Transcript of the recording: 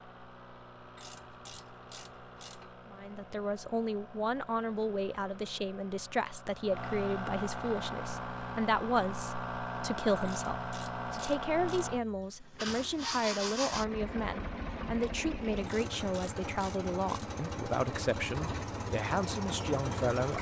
mind that there was only one honorable way out of the shame and distress that he had created by his foolishness, and that was to kill himself. To take care of these animals, the merchant hired a little army of men, and the troop made a great show as they traveled along. Without exception, the handsomest young fellow